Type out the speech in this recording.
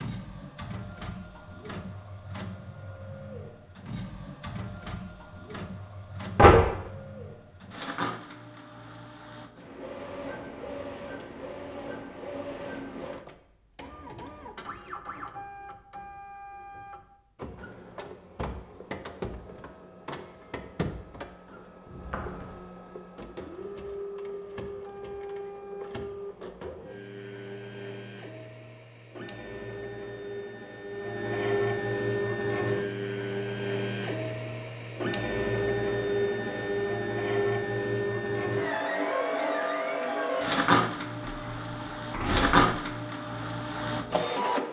(no speech)